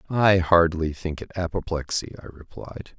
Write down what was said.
I hardly think it apoplexy, I replied.